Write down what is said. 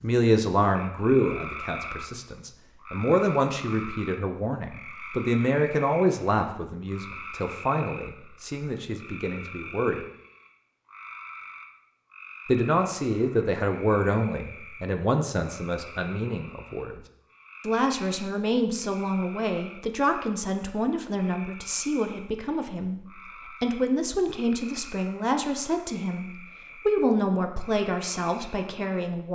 Amelia's alarm grew at the cat's persistence, and more than once she repeated her warning. But the American always laughed with amusement, till finally, seeing that she was beginning to be worried, they did not see that they had a word only, and in one sense the most unmeaning of words. Lazarus remained so long away, the Draken sent one of their number to see what had become of him. And when this one came to the spring, Lazarus said to him, "We will no more plague ourselves by carrying